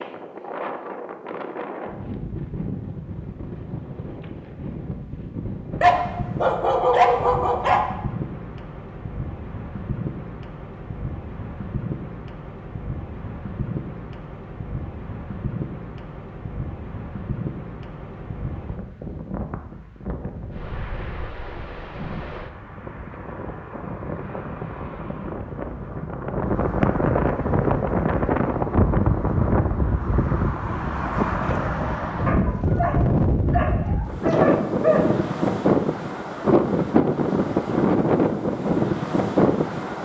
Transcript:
(no speech)